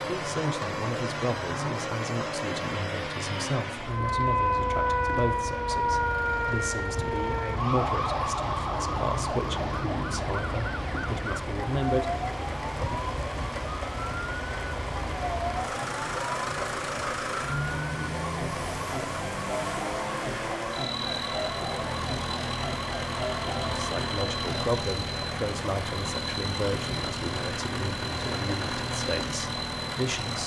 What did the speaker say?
It seems like one of his brothers is as absolute an invert as himself, and that another is attracted to both sexes. This seems to be a moderate estimate for this class, which includes, however, it must be remembered, psychological problem goes light on sexual inversion as we know it's in the United States. Vicious